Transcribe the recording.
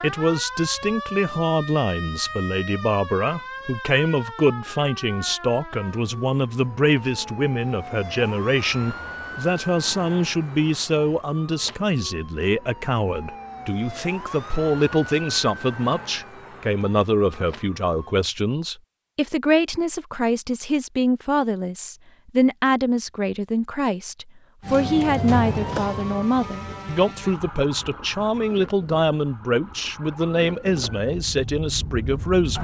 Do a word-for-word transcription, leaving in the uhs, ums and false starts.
It was distinctly hard lines for Lady Barbara, who came of good fighting stock and was one of the bravest women of her generation, that her son should be so undisguisedly a coward. "Do you think the poor little thing suffered much?" came another of her futile questions. "If the greatness of Christ is his being fatherless, then Adam is greater than Christ, for he had neither father nor mother." Got through the post a charming little diamond brooch with the name Esme set in a sprig of rosewood.